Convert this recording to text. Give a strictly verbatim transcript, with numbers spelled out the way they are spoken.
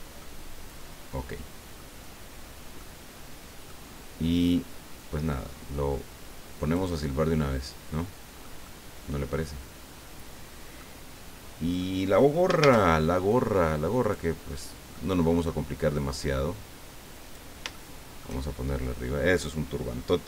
Ok. Y pues nada, lo ponemos a silbar de una vez, ¿no? ¿No le parece? Y la gorra, la gorra, la gorra que pues no nos vamos a complicar demasiado. Vamos a ponerle arriba. Eso es un turbantote.